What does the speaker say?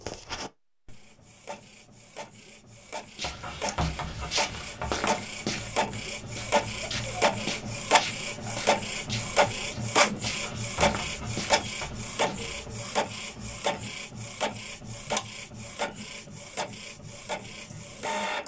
(no speech)